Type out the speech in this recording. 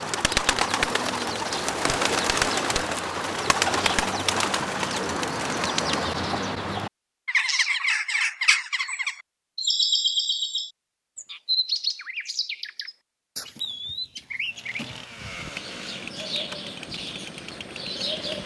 (no speech)